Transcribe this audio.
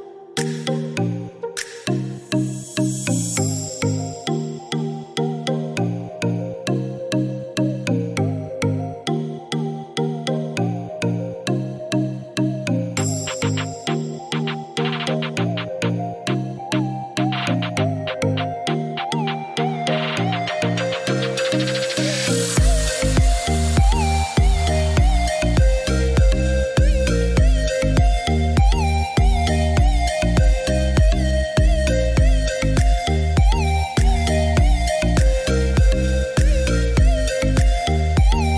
(no speech)